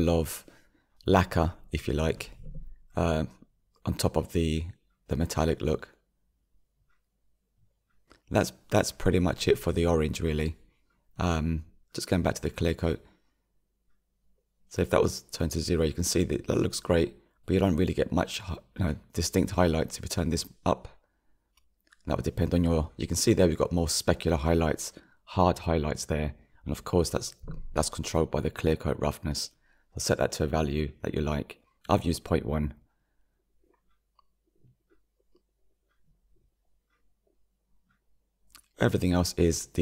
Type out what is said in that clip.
of lacquer, if you like, on top of the metallic look. That's pretty much it for the orange, really. Just going back to the clear coat. So if that was turned to 0, you can see that looks great, but you don't really get much distinct highlights if you turn this up. That would depend on you can see there we've got more specular highlights, hard highlights there, and of course that's controlled by the clear coat roughness. I'll set that to a value that you like. I've used 0.1. Everything else is